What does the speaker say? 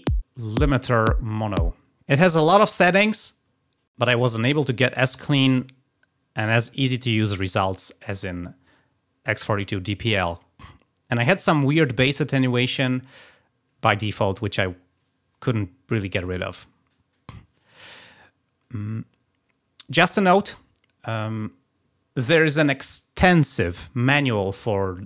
limiter mono. It has a lot of settings, but I wasn't able to get as clean and as easy to use results as in X42 DPL. And I had some weird bass attenuation by default, which I couldn't really get rid of. Just a note, there is an extensive manual for